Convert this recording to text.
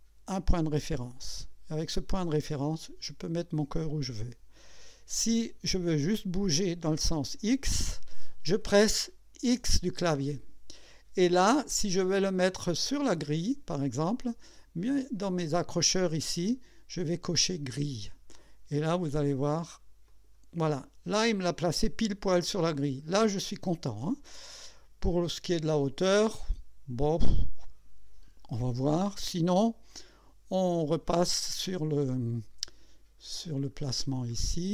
un point de référence. Avec ce point de référence, je peux mettre mon cœur où je veux. Si je veux juste bouger dans le sens X, je presse X du clavier. Et là, si je vais le mettre sur la grille, par exemple, dans mes accrocheurs ici, je vais cocher grille. Et là, vous allez voir, voilà, là, il me l'a placé pile poil sur la grille. Là, je suis content. Hein. Pour ce qui est de la hauteur, bon, on va voir. Sinon, on repasse sur le placement ici.